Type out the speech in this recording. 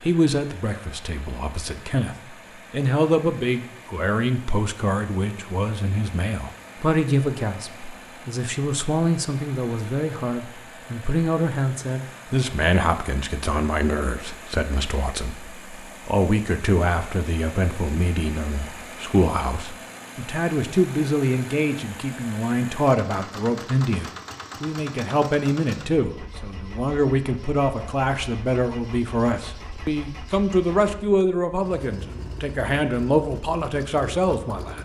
He was at the breakfast table opposite Kenneth and held up a big, glaring postcard which was in his mail. Patty gave a gasp, as if she were swallowing something that was very hard, and putting out her hand said, "This man Hopkins gets on my nerves," said Mr. Watson. A week or two after the eventful meeting in the schoolhouse, Tad was too busily engaged in keeping the line taut about the roped Indian. We may get help any minute, too, so the longer we can put off a clash, the better it will be for us. We come to the rescue of the Republicans and take a hand in local politics ourselves, my lad.